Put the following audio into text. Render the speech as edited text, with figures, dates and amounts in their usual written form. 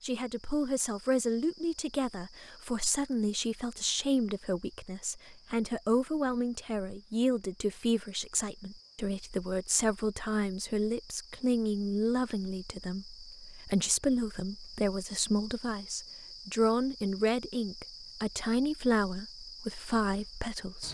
She had to pull herself resolutely together, for suddenly she felt ashamed of her weakness, and her overwhelming terror yielded to feverish excitement. She repeated the words several times, her lips clinging lovingly to them. And just below them there was a small device, drawn in red ink, a tiny flower with 5 petals.